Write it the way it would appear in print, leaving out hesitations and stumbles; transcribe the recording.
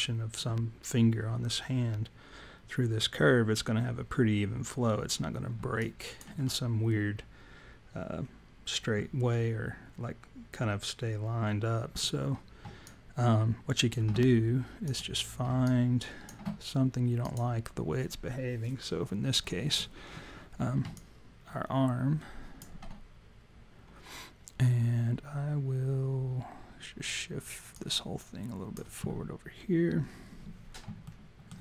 of some finger on this hand through this curve, it's going to have a pretty even flow. It's not going to break in some weird straight way or like kind of stay lined up. So what you can do is just find something you don't like the way it's behaving. So if in this case our arm, and I will just shift this whole thing a little bit forward over here.